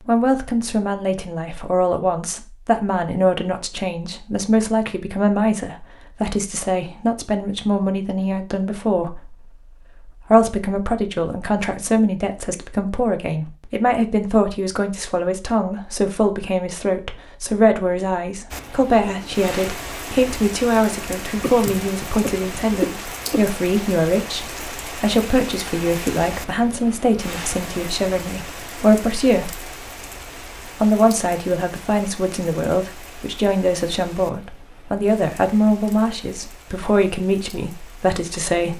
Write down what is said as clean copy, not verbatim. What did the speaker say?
When wealth comes to a man late in life or all at once, that man, in order not to change, must most likely become a miser, that is to say, not spend much more money than he had done before, or else become a prodigal and contract so many debts as to become poor again. It might have been thought he was going to swallow his tongue, so full became his throat, so red were his eyes. Colbert, she added, came to me 2 hours ago to inform me he was appointed intendant. You are free, you are rich. I shall purchase for you, if you like, a handsome estate in the vicinity of Cheverny, or of Bracieux. On the one side you will have the finest woods in the world, which join those of Chambord. On the other, admirable marshes. Before you can reach me, that is to say,